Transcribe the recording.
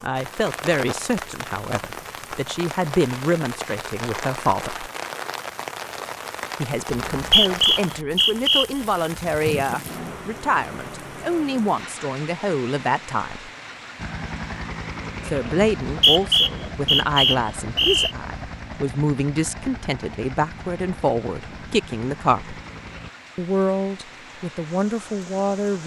I felt very certain, however, that she had been remonstrating with her father. He has been compelled to enter into a little involuntary, retirement, only once during the whole of that time. Sir Bladen also, with an eyeglass in his eye, was moving discontentedly backward and forward, kicking the carpet. The world, with the wonderful water